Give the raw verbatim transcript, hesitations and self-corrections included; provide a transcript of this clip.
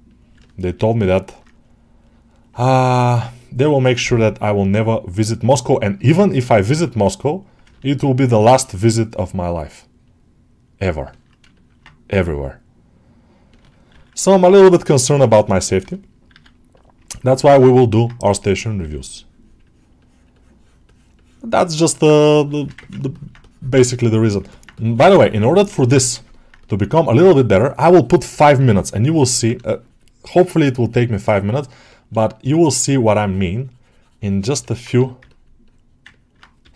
They told me that uh, they will make sure that I will never visit Moscow, and even if I visit Moscow, it will be the last visit of my life. Ever. Everywhere. So I'm a little bit concerned about my safety. That's why we will do our station reviews. That's just uh, the, the, basically the reason. By the way, in order for this to become a little bit better, I will put five minutes and you will see, uh, hopefully it will take me five minutes, but you will see what I mean in just a few